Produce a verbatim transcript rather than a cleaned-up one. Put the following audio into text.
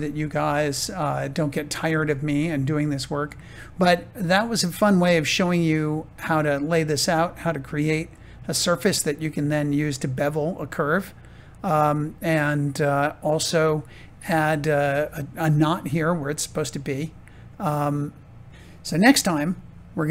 that you guys uh, don't get tired of me and doing this work. But that was a fun way of showing you how to lay this out, how to create a surface that you can then use to bevel a curve, um, and uh, also add uh, a, a knot here where it's supposed to be. Um, so next time we're